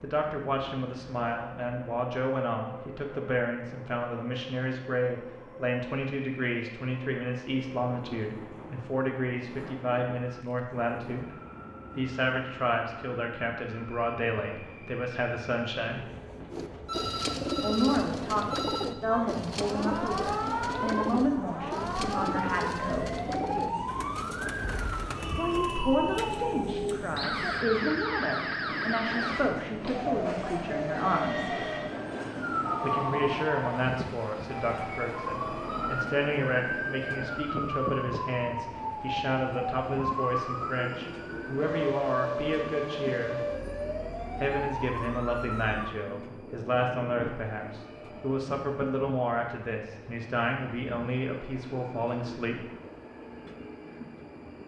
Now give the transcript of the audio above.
The doctor watched him with a smile, and while Joe went on, he took the bearings and found that the missionary's grave lay in 22 degrees 23 minutes east longitude and 4 degrees 55 minutes north latitude. These savage tribes killed their captives in broad daylight. They must have the sunshine. While Nora was talking, Belle had been holding up the whip, and in a moment more she was putting on her hat and coat. "Why, you poor little thing," she cried. "What is the matter?" And as she spoke, she took the little creature in her arms. "We can reassure him on that score," said Dr. Ferguson. And standing erect, making a speaking trumpet of his hands, he shouted at the top of his voice in French, "Whoever you are, be of good cheer. Heaven has given him a lovely man, Joe, his last on earth perhaps, who will suffer but little more after this, and his dying will be only a peaceful falling asleep."